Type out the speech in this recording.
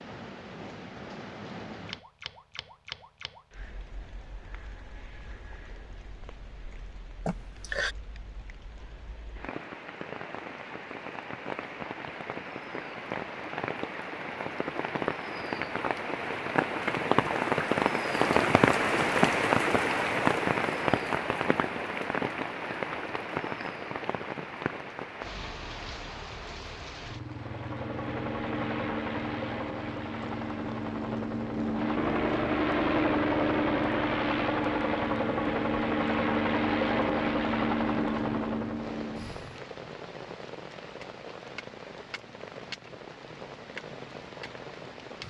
(no speech)